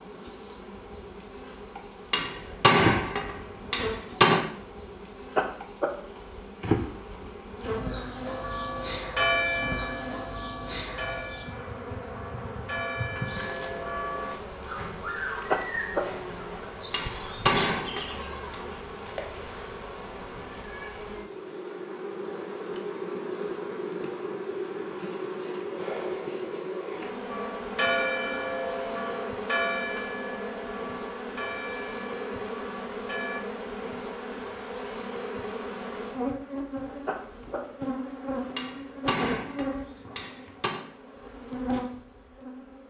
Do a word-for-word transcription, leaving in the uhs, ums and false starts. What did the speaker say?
(no speech)